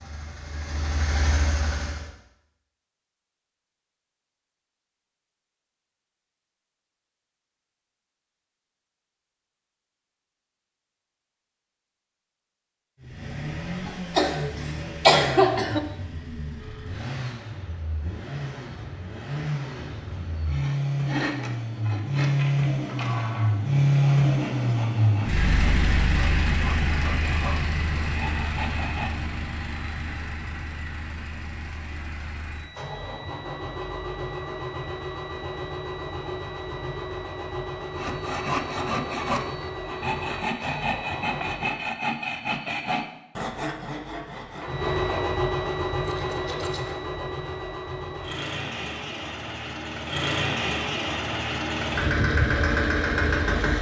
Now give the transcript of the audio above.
(no speech)